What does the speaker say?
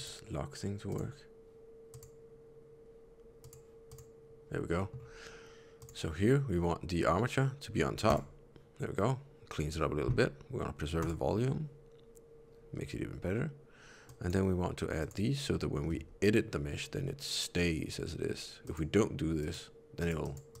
this lock thing to work. There we go. So here we want the armature to be on top. There we go. Cleans it up a little bit. We're going to preserve the volume. Makes it even better. And then we want to add these so that when we edit the mesh, then it stays as it is. If we don't do this, then it'll